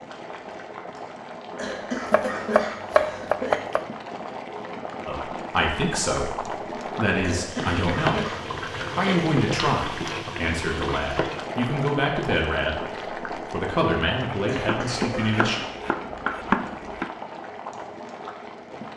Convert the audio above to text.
I think so. That is, I don't know. I am going to try, answered the lad. You can go back to bed, Rad. For the colored man lay down sleeping in his